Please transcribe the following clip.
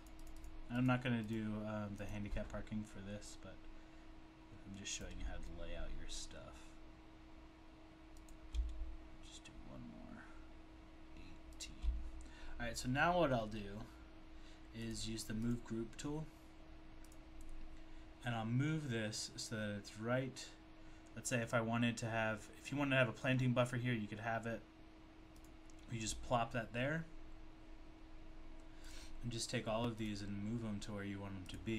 I'm not going to do the handicap parking for this, but I'm just showing you how to lay out your stuff. Just do one more. 18. Alright, so now what I'll do is use the move group tool, and I'll move this so that it's right. Let's say if you wanted to have a planting buffer here, you could have it. You just plop that there and just take all of these and move them to where you want them to be.